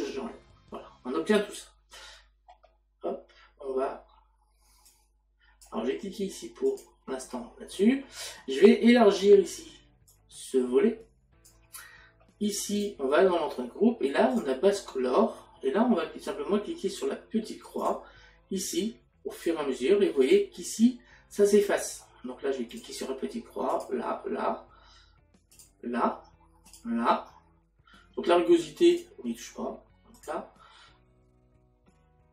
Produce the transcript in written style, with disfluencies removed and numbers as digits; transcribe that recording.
Voilà, on obtient tout ça. Hop, on va... Alors j'ai cliqué ici pour l'instant là-dessus. Je vais élargir ici ce volet. Ici, on va aller dans l'entrée de groupe et là, on a base color. Et là, on va tout simplement cliquer sur la petite croix ici au fur et à mesure. Et vous voyez qu'ici, ça s'efface. Donc là, je vais cliquer sur la petite croix. Là, là, là, là. Donc la rugosité, on n'y touche pas. Donc là.